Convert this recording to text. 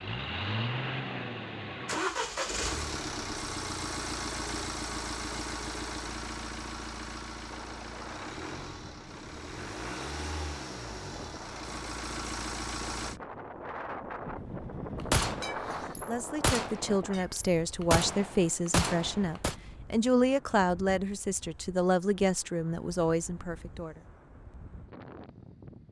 Leslie took the children upstairs to wash their faces and freshen up, and Julia Cloud led her sister to the lovely guest room that was always in perfect order.